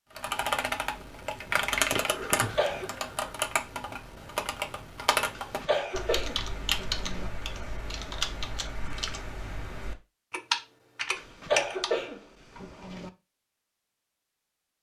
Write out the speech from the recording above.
(no speech)